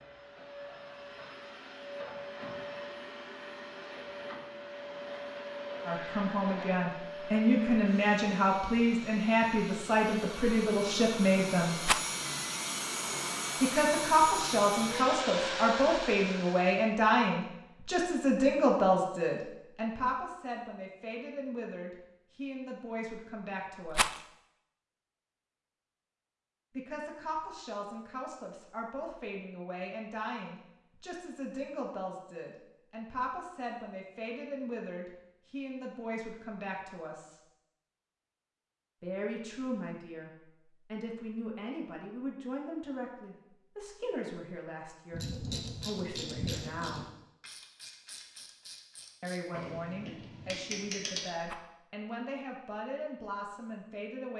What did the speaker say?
I'd come home again, and you can imagine how pleased and happy the sight of the pretty little ship made them. Because the cockle shells and cowslips are both fading away and dying, just as the dingle bells did. And Papa said when they faded and withered, he and the boys would come back to us. Because the cockle shells and cowslips are both fading away and dying, just as the dingle bells did. And Papa said when they faded and withered, he and the boys would come back to us. Very true, my dear. And if we knew anybody, we would join them directly. The Skinners were here last year. I wish they were here now. Mary one morning, as she weeded the bed, and when they have budded and blossomed and faded away